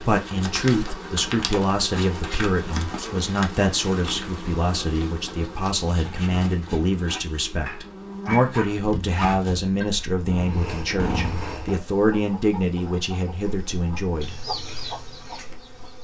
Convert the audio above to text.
But in truth, the scrupulosity of the Puritan was not that sort of scrupulosity which the apostle had commanded believers to respect. Nor could he hope to have, as a minister of the Anglican Church, the authority and dignity which he had hitherto enjoyed.